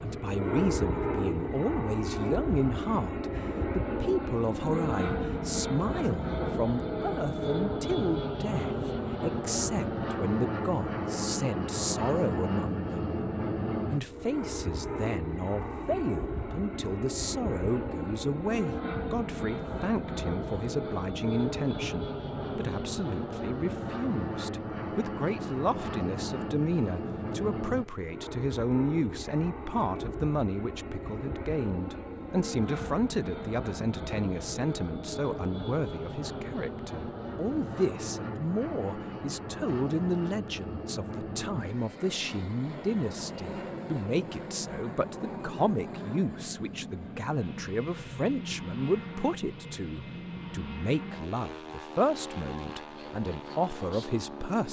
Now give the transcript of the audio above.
and by reason of being always young in heart, the people of Horai smile from birth until death, except when the gods send sorrow among them, and faces then are veiled until the sorrow goes away. Godfrey thanked him for his obliging intention, but absolutely refused, with great loftiness of demeanour, to appropriate to his own use any part of the money which Pickle had gained, and seemed affronted at the other's entertaining a sentiment so unworthy of his character. All this and more is told in the legends of the time of the Qin dynasty, who make it so but the comic use which the gallantry of a Frenchman would put it to make love the first moment, and an offer of his person